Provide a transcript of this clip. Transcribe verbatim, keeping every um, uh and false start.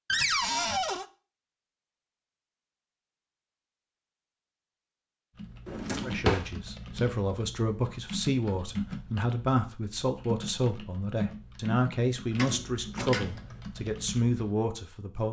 Fresh urges. Several of us drew a bucket of seawater and had a bath with saltwater soap on the deck. In our case, we must risk trouble to get smoother water for the pole